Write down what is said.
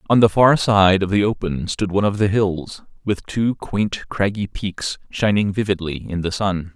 On the far side of the open stood one of the hills, with 2 quaint craggy peaks shining vividly in the sun.